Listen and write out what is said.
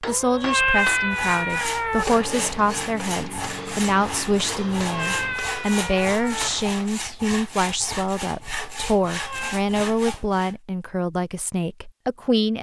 The soldiers pressed and crowded, the horses tossed their heads, the knout swished in the air, and the bare, shamed human flesh swelled up, tore, ran over with blood, and curled like a snake. A queen